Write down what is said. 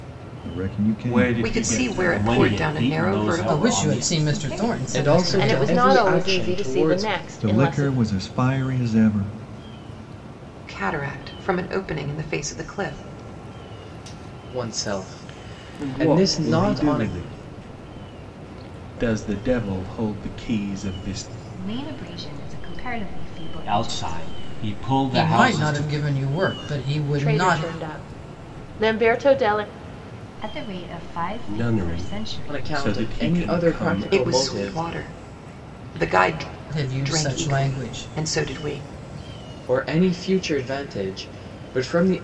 I reckon you can. We could see where it poured down a narrow vertical. I wish you had seen Mr. Thornton. And it was not always easy to see the next. The liquor was as fiery as ever. Cataract from an opening in the face of the cliff. Oneself. And this not on a... Does the devil hold the keys of this? Main abrasion is a comparatively feeble. Outside, he pulled the house. He might not have given you work, but he would not. Turned up. Lamberto Della. At the rate of 5 feet per century. On account of any other practical motive. It was sweet water. The guide had used such language, and so did we. Or any future advantage, but from the